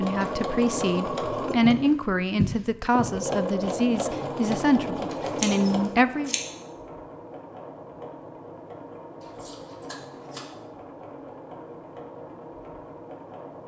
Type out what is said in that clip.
have to precede, and an inquiry into the causes of the disease is essential, and in every